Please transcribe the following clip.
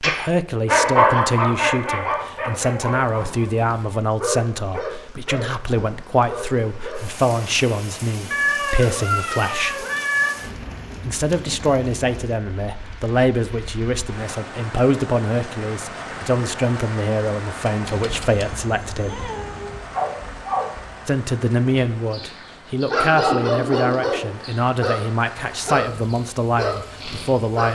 Hercules still continued shooting and sent an arrow through the arm of an old centaur, which unhappily went quite through and fell on Shuon's knee, piercing the flesh. Instead of destroying his hated enemy, the labours which Eurystheus had imposed upon Hercules had only strengthened the hero and the fame for which fate had selected him. He entered the Nemean wood. He looked carefully in every direction in order that he might catch sight of the monster lion before the lion